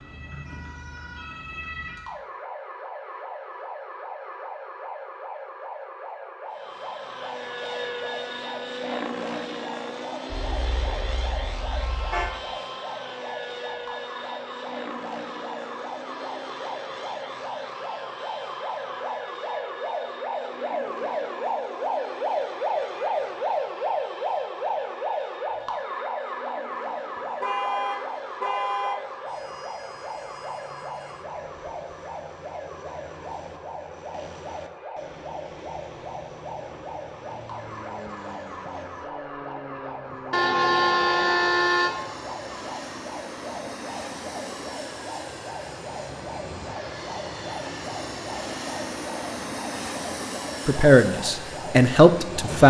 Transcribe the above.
Preparedness, and helped to